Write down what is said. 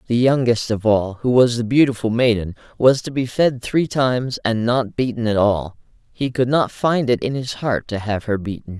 The youngest of all, who was the beautiful maiden, was to be fed 3 times and not beaten at all. He could not find it in his heart to have her beaten.